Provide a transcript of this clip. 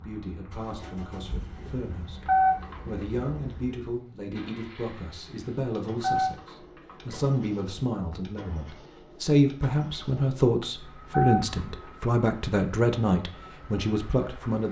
beauty had passed from Cosford to Furnhurst, where the young and beautiful Lady Edith Brocas is the belle of all Sussex, a sunbeam of smiles and merriment, save perhaps when her thoughts for an instant fly back to that dread night when she was plucked from under